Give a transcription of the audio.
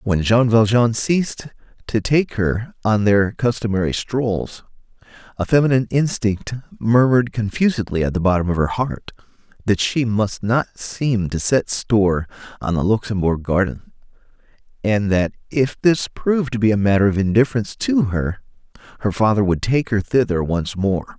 When Jean Valjean ceased to take her on their customary strolls, a feminine instinct murmured confusedly at the bottom of her heart that she must not seem to set store on the Luxembourg garden, and that if this proved to be a matter of indifference to her, her father would take her thither once more.